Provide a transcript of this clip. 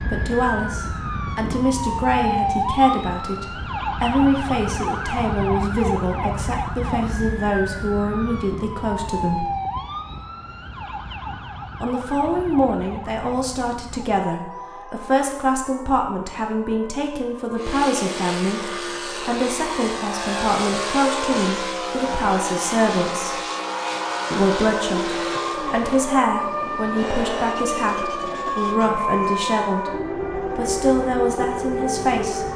But to Alice, and to Mr. Gray had he cared about it, every face at the table was visible except the faces of those who were immediately close to them. On the following morning they all started together, a first-class compartment having been taken for the Palliser family, and a second-class compartment close to him for the Palliser servants. He wore bloodshot, and his hair, when he pushed back his hat, was rough and dishevelled, but still there was that in his face